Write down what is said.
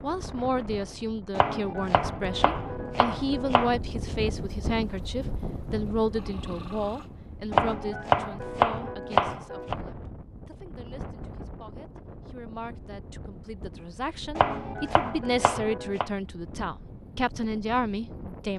Once more they assumed the careworn expression, and he even wiped his face with his handkerchief, then rolled it into a ball and rubbed it to and fro against his upper lip. Stuffing the list into his pocket, he remarked that to complete the transaction, it would be necessary to return to the town. Captain in the army,